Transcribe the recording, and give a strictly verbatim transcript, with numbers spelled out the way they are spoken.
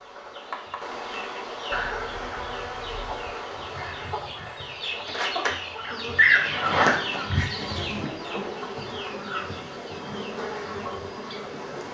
(no speech)